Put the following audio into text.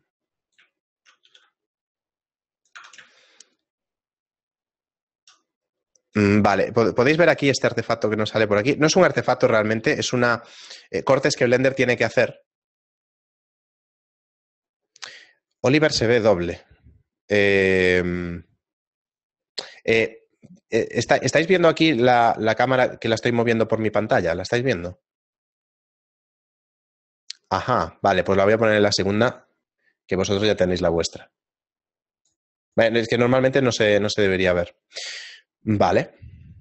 Vale, podéis ver aquí este artefacto que nos sale por aquí. No es un artefacto realmente, es una cortes que Blender tiene que hacer. Oliver se ve doble. ¿Estáis viendo aquí la cámara que la estoy moviendo por mi pantalla? ¿La estáis viendo? Ajá, vale, pues la voy a poner en la segunda, que vosotros ya tenéis la vuestra. Bueno, es que normalmente no se debería ver. Vale.